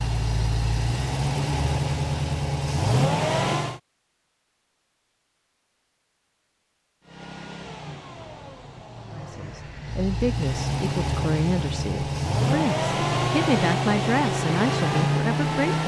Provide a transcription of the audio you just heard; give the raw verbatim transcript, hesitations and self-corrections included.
And bigness equal to coriander seed. Prince, give me back my dress and I shall be forever grateful.